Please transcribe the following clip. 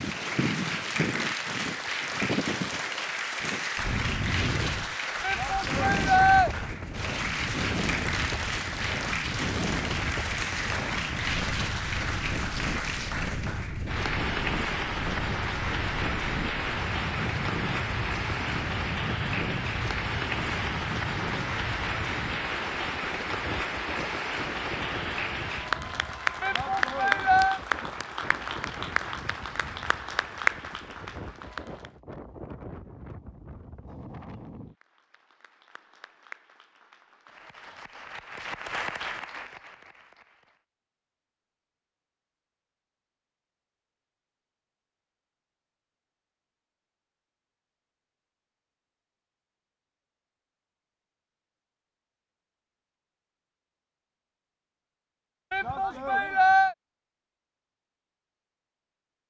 Spelen!